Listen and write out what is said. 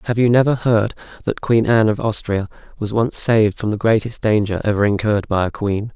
Have you never heard that Queen Anne of Austria was once saved from the greatest danger ever incurred by a queen?